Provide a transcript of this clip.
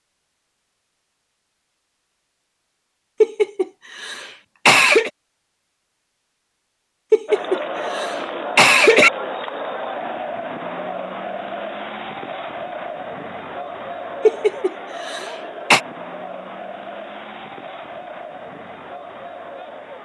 (no speech)